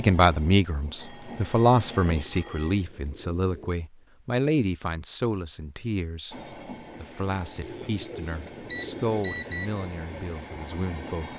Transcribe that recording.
Taken by the megrims, the philosopher may seek relief in soliloquy. My lady finds solace in tears. The flaccid Easterner scolds at the millinery bills of his womenfolk.